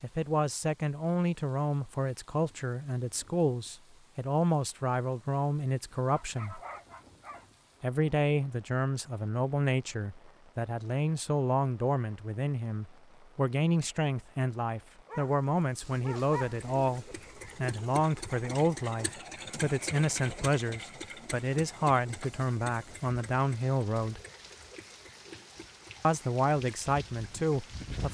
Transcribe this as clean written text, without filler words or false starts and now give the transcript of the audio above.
If it was second only to Rome for its culture and its schools, it almost rivaled Rome in its corruption. Every day the germs of a noble nature that had lain so long dormant within him were gaining strength and life. There were moments when he loathed it all and longed for the old life with its innocent pleasures, but it is hard to turn back on the downhill road. It was the wild excitement, too, of